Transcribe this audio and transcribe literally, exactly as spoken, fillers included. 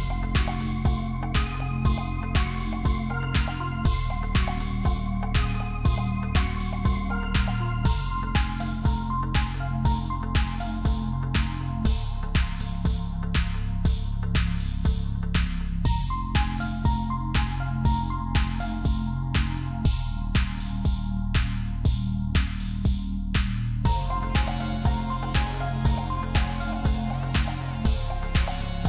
(no speech)